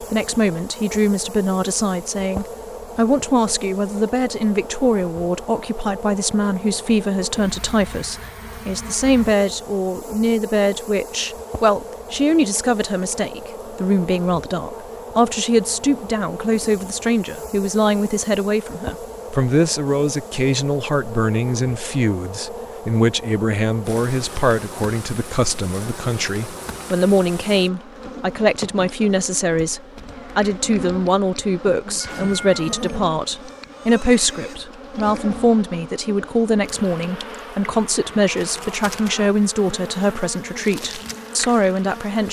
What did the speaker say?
The next moment he drew Mr. Bernard aside, saying, "I want to ask you whether the bed in Victoria Ward occupied by this man whose fever has turned to typhus is the same bed or near the bed which... Well, she only discovered her mistake, the room being rather dark, after she had stooped down close over the stranger, who was lying with his head away from her." From this arose occasional heart-burnings and feuds, in which Abraham bore his part according to the custom of the country. When the morning came, I collected my few necessaries, added to them 1 or 2 books, and was ready to depart. In a postscript, Ralph informed me that he would call the next morning and concert measures for tracking Sherwin's daughter to her present retreat. Sorrow and apprehension